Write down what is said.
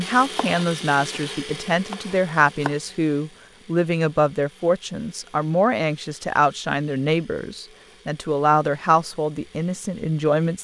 How can those masters be attentive to their happiness who, living above their fortunes, are more anxious to outshine their neighbors than to allow their household the innocent enjoyments